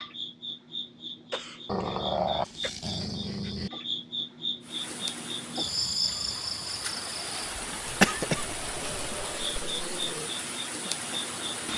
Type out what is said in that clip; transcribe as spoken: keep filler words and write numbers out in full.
(no speech)